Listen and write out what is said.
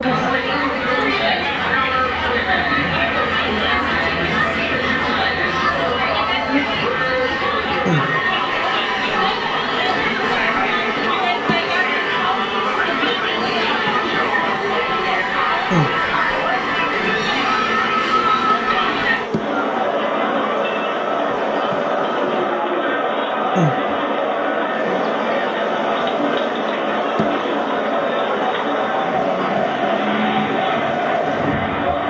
(no speech)